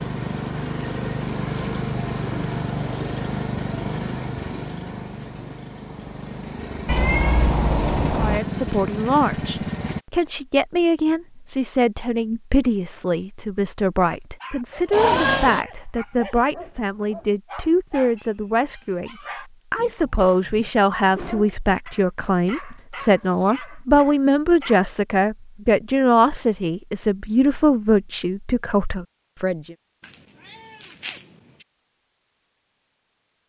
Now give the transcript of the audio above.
I am supporting large. Can she get me again?" she said, turning piteously to Mr. Bright. "Considering the fact that the Bright family did 2/3 of the rescuing, I suppose we shall have to respect your claim," said Nora. "But remember, Jessica, that generosity is a beautiful virtue to cultivate."